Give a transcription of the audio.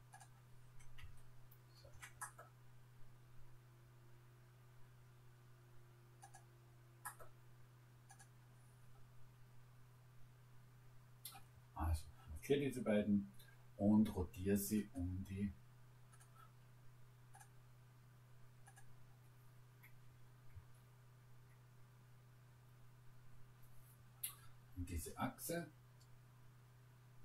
Also markiere diese beiden und rotiere sie um die diese Achse.